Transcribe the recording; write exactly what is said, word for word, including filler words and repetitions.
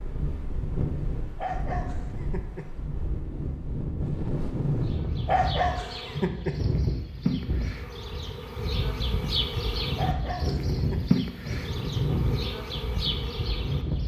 (no speech)